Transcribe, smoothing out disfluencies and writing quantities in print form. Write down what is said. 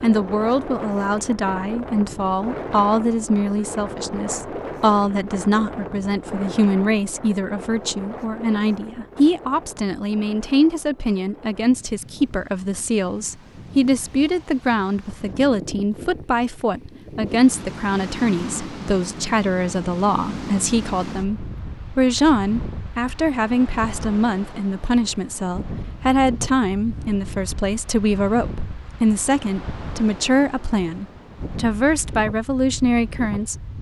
and the world will allow to die and fall all that is merely selfishness, all that does not represent for the human race either a virtue or an idea. He obstinately maintained his opinion against his keeper of the seals. He disputed the ground with the guillotine foot by foot against the crown attorneys, those chatterers of the law, as he called them, where Jean, after having passed a month in the punishment cell, had had time, in the first place, to weave a rope, in the second, to mature a plan. Traversed by revolutionary currents,